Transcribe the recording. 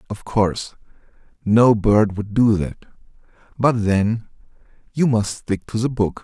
Of course, no bird would do that. But then, you must stick to the book.